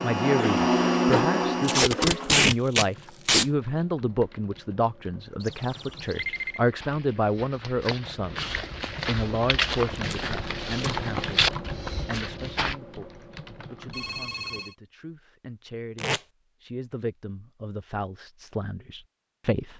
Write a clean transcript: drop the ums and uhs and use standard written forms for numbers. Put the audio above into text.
My dear reader, perhaps this is the first time in your life that you have handled a book in which the doctrines of the Catholic Church are expounded by one of her own sons, in a large portion of the tract, and in pamphlets, and especially in the pulpit, which should be consecrated to truth and charity. She is the victim of the foulest slanders. Faith.